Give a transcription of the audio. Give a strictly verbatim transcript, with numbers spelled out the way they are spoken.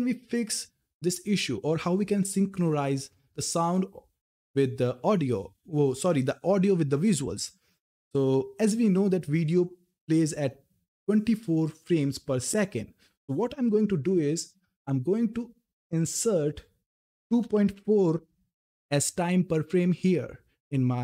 we fix this issue, or how we can synchronize the sound with the audio, oh, sorry, the audio with the visuals. So as we know that video plays at twenty-four frames per second. So what I'm going to do is I'm going to insert two point four as time per frame here in my